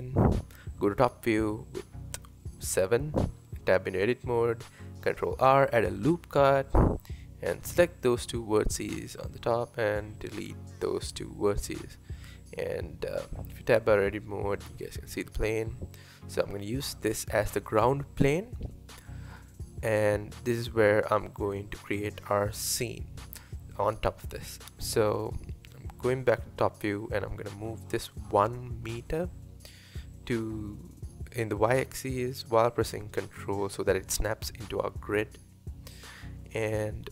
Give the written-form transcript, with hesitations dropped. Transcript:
Go to top view with 7, tap in edit mode, Ctrl R, add a loop cut, and select those 2 vertices on the top and delete those 2 vertices. And if you tap our edit mode, you guys can see the plane. So I'm going to use this as the ground plane, and this is where I'm going to create our scene on top of this. So I'm going back to top view, and I'm going to move this 1 meter to in the y-axis while pressing Ctrl so that it snaps into our grid. And